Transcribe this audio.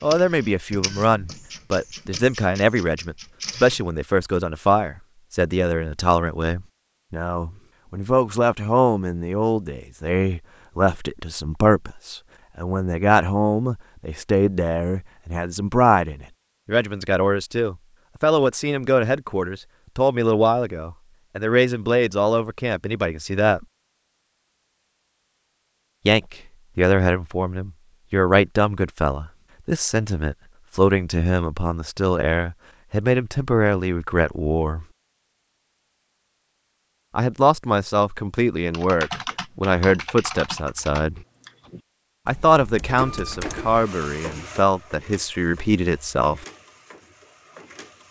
Oh, there may be a few of 'em run, but there's them kind in every regiment, especially when they first goes under fire," said the other in a tolerant way. "Now, when folks left home in the old days, they left it to some purpose, and when they got home, they stayed there and had some pride in it." "The regiment's got orders, too. A fellow what seen 'em go to headquarters told me a little while ago. And they're raising blades all over camp. Anybody can see that." "Yank," the other had informed him, "you're a right dumb good fella." This sentiment, floating to him upon the still air, had made him temporarily regret war. I had lost myself completely in work when I heard footsteps outside. I thought of the Countess of Carbury and felt that history repeated itself.